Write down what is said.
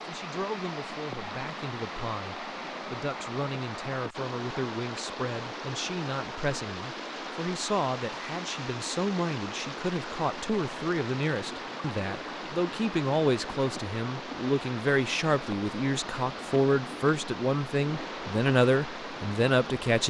and she drove them before her back into the pond, the ducks running in terror from her with their wings spread, and she not pressing them, for he saw that had she been so minded she could have caught 2 or 3 of the nearest, and that, though keeping always close to him, looking very sharply with ears cocked forward first at one thing, then another, and then up to catch